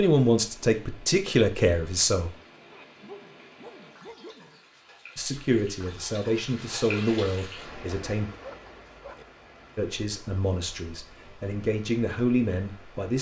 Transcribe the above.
Anyone wants to take particular care of his soul. The security of the salvation of the soul in the world is attained by churches and monasteries, and engaging the holy men by this